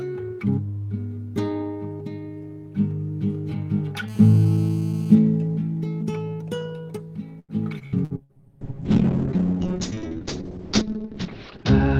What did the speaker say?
(no speech)